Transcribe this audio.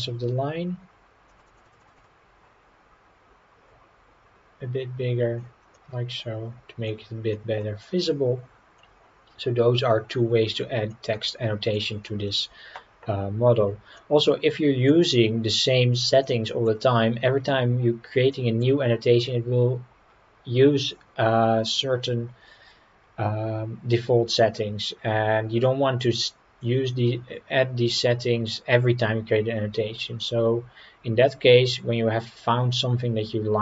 of the line, a bit bigger, like so, to make it a bit better visible. So those are two ways to add text annotation to this model. Also, if you're using the same settings all the time, every time you're creating a new annotation, it will use certain default settings, and you don't want to add these settings every time you create an annotation. So in that case, when you have found something that you like,